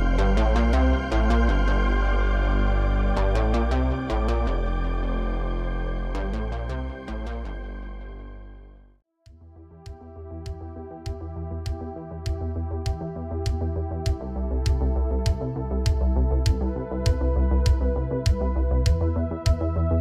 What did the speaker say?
(no speech)